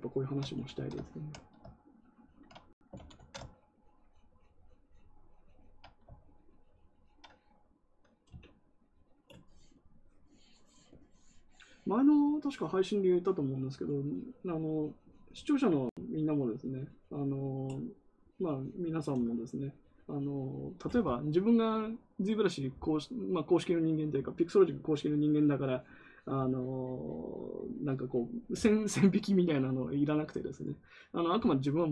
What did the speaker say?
こういう話もしたいですね。前の確か配信で言ったと思うんですけど、視聴者のみんなもですね、皆さんもですね、例えば自分が ZBrush 公式の人間というか、Pixologic 公式の人間だから、なんかこう線引きみたいなのいらなくてですね、あくまで自分は